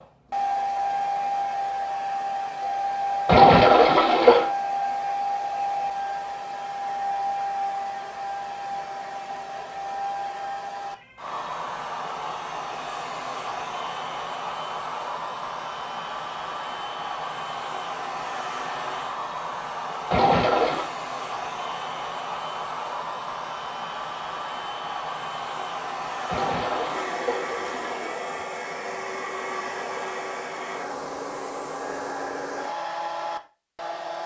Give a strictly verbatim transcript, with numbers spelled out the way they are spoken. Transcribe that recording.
(no speech)